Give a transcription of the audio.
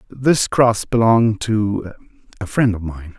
This cross belonged to a friend of mine.